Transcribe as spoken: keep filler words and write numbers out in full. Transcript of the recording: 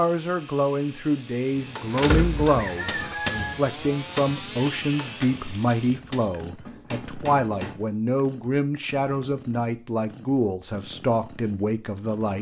stars are glowing through day's glowing glow, reflecting from ocean's deep mighty flow, at twilight when no grim shadows of night like ghouls have stalked in wake of the light.